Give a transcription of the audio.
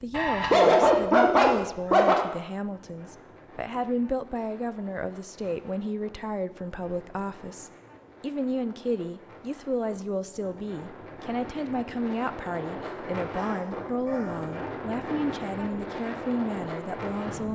The Yellow House had not always belonged to the Hamiltons, but had been built by a governor of the state when he retired from public office. Even you and Kitty, youthful as you will still be, can attend my coming out party in a barn, roll along, laughing and chatting in the carefree manner that belongs alone